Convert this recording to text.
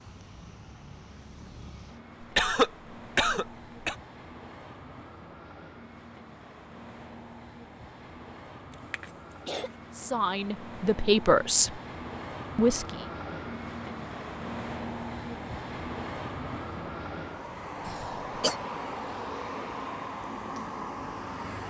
Sign the papers. Whiskey.